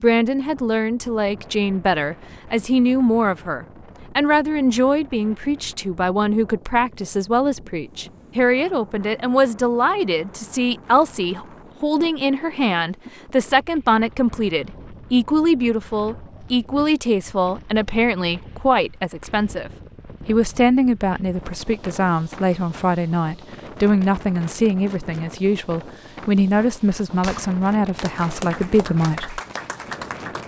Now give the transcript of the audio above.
Brandon had learned to like Jane better as he knew more of her, and rather enjoyed being preached to by one who could practice as well as preach. Harriet opened it and was delighted to see Elsie holding in her hand the second bonnet completed, equally beautiful, equally tasteful, and apparently quite as expensive. He was standing about near the Prospectors' Arms late on Friday night, doing nothing and seeing everything as usual, when he noticed Mrs. Mullockson run out of the house like a bedlamite.